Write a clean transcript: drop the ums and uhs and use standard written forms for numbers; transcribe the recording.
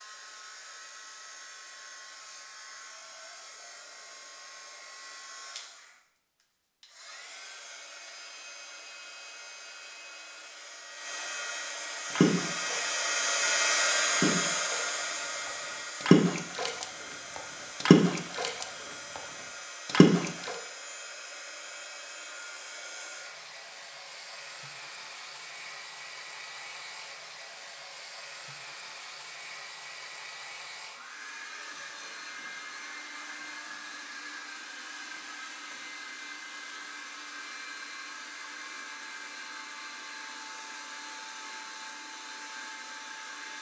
(no speech)